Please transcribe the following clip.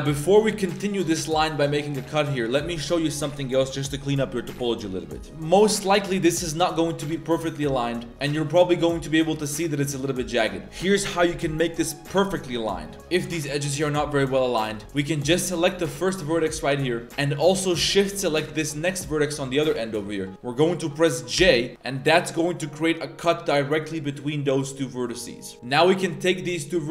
Before we continue this line by making a cut here, let me show you something else just to clean up your topology a little bit. Most likely this is not going to be perfectly aligned, and you're probably going to be able to see that it's a little bit jagged. Here's how you can make this perfectly aligned. If these edges here are not very well aligned, we can just select the first vertex right here and also shift select this next vertex on the other end over here. We're going to press J, and that's going to create a cut directly between those two vertices. Now we can take these two